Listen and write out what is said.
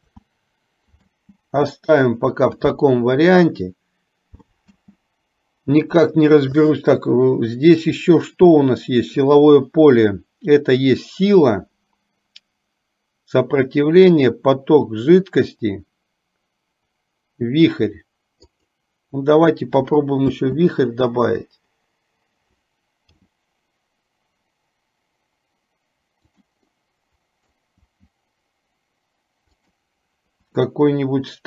Оставим пока в таком варианте. Никак не разберусь. Так, здесь еще что у нас есть? Силовое поле. Это есть сила, сопротивление, поток жидкости, вихрь. Ну, давайте попробуем еще вихрь добавить. Какой-нибудь